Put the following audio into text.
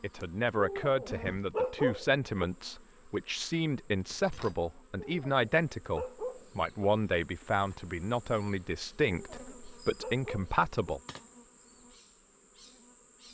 It had never occurred to him that the two sentiments, which seemed inseparable and even identical, might one day be found to be not only distinct, but incompatible.